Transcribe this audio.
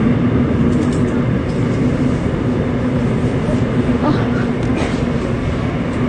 (no speech)